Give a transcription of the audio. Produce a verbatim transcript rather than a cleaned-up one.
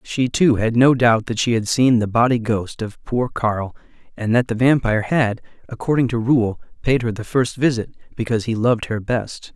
She too had no doubt that she had seen the body ghost of poor Carl, and that the vampire had, according to rule, paid her the first visit because he loved her best.